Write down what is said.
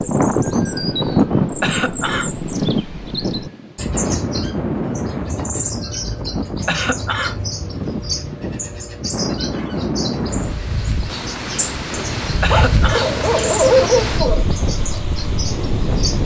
(no speech)